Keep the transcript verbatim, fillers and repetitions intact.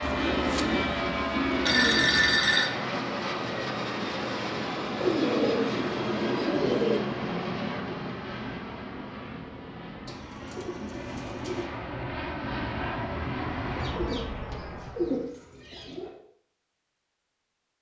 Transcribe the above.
(no speech)